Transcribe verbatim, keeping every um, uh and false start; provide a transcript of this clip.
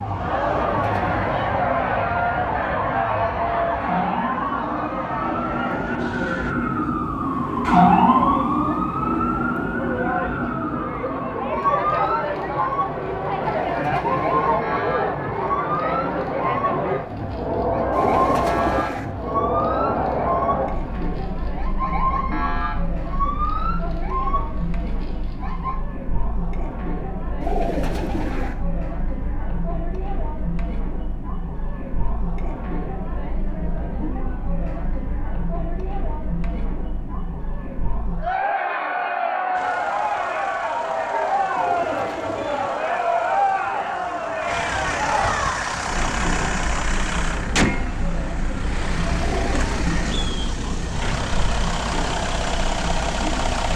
(no speech)